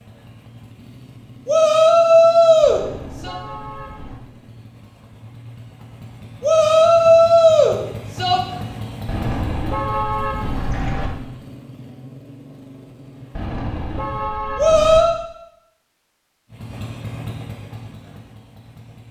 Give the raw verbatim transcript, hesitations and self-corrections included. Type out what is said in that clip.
(no speech)